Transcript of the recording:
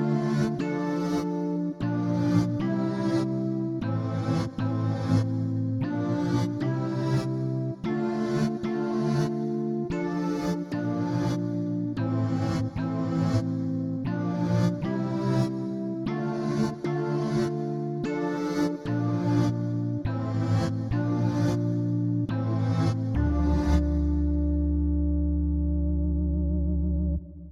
(no speech)